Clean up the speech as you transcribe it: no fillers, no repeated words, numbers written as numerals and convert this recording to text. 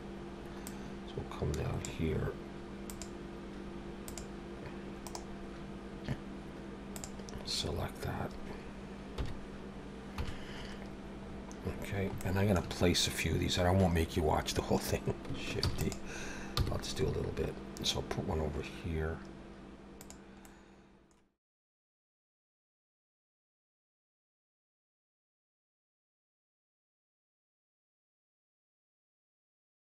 So we'll come down here. Select that. Okay, and I'm going to place a few of these, and I won't make you watch the whole thing. Shift D. I'll just do a little bit. So I'll put one over here.